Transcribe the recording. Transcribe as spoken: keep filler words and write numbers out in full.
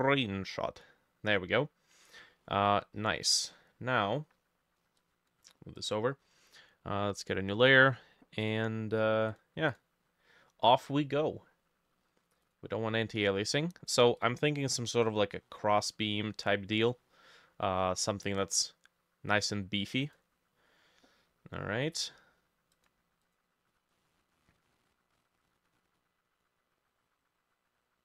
screenshot. There we go. Uh, nice. Now, move this over. Uh, let's get a new layer. And, uh, yeah. Off we go. We don't want anti-aliasing. So I'm thinking some sort of like a cross-beam type deal. Uh, something that's nice and beefy. All right.